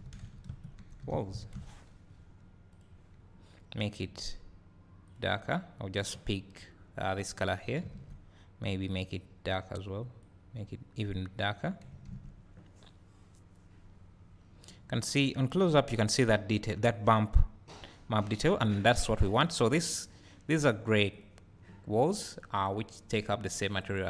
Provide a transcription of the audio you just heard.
walls. Make it darker. I'll just pick this color here, maybe make it dark as well, make it even darker. You can see on close-up, you can see that detail, that bump map detail, and that's what we want. So these are gray walls which take up the same material